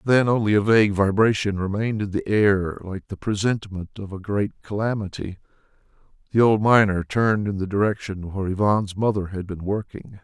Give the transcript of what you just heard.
Then only a vague vibration remained in the air, like the presentiment of a great calamity. The old miner turned in the direction where Ivan's mother had been working.